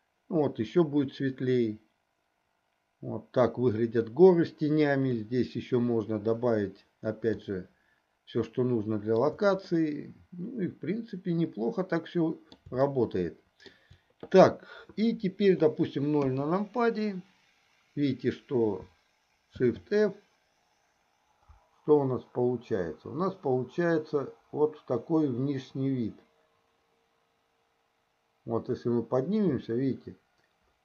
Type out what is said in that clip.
Вот, еще будет светлее. Вот так выглядят горы с тенями. Здесь еще можно добавить, опять же, все, что нужно для локации. Ну и в принципе неплохо так все работает. Так, и теперь, допустим, 0 на нампаде. Видите, что Shift-F. Что у нас получается? У нас получается вот такой внешний вид. Вот если мы поднимемся, видите,